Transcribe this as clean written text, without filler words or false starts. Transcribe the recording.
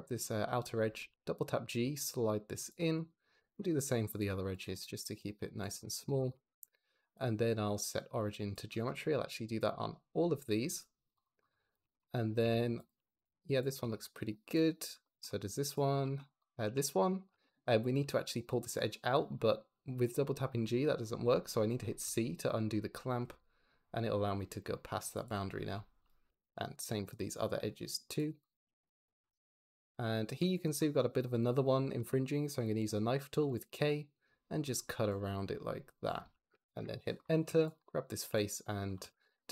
this outer edge, double tap G, slide this in, and do the same for the other edges just to keep it nice and small. And then I'll set origin to geometry. I'll actually do that on all of these. And then, yeah, this one looks pretty good. So does this one, we need to actually pull this edge out, but with double tapping G, that doesn't work. So I need to hit C to undo the clamp, and it'll allow me to go past that boundary now. And same for these other edges too. And here you can see we've got a bit of another one infringing. So I'm going to use a knife tool with K and just cut around it like that. And then hit enter, grab this face and